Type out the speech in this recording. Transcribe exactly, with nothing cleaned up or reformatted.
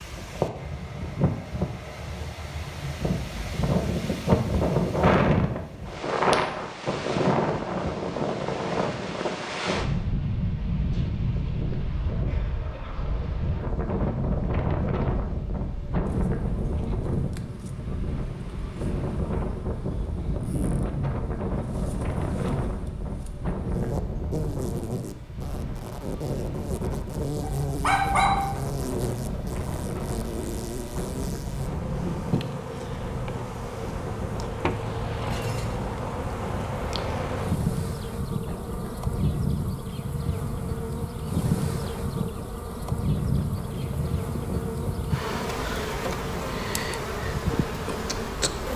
(no speech)